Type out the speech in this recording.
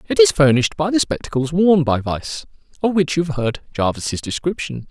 It is furnished by the spectacles worn by Weiss, of which you have heard Jarvis's description.